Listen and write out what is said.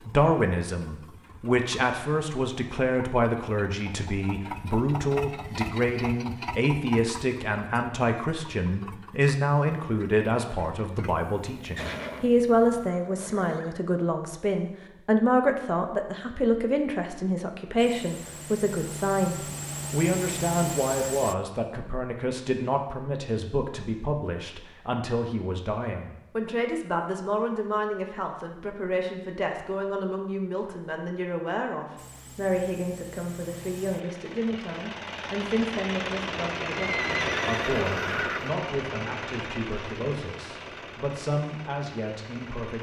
Darwinism, which at first was declared by the clergy to be brutal, degrading, atheistic, and anti-Christian, is now included as part of the Bible teaching. He, as well as they, was smiling at a good long spin, and Margaret thought that the happy look of interest in his occupation was a good sign. We understand why it was that Copernicus did not permit his book to be published until he was dying. When trade is bad, there's more undermining of health and preparation for death going on among you Milton men than you're aware of. Mary Higgins had come for the 3 youngest at dinner time, and since then Nicholas had gone for the doctor. A boy, not with an active tuberculosis, but some as yet imperfect